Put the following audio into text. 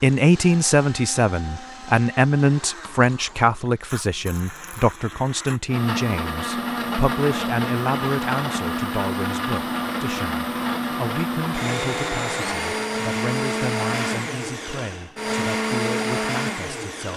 In 1877, an eminent French Catholic physician, Dr. Constantine James, published an elaborate answer to Darwin's book, Dishon, a weakened mental capacity that renders their minds an easy prey to that fear which manifests itself